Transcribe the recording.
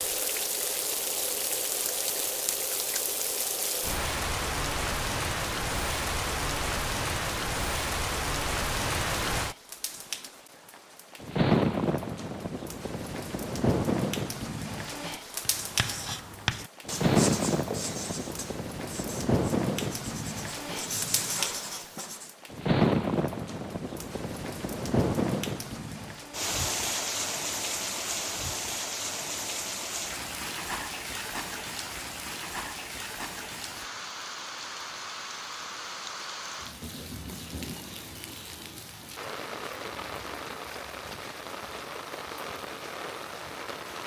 (no speech)